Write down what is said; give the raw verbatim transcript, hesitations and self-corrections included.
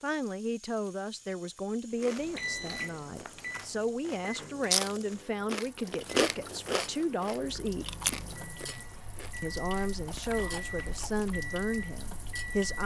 Finally, he told us there was going to be a dance that night. So we asked around and found we could get tickets for two dollars each. His arms and shoulders where the sun had burned him. His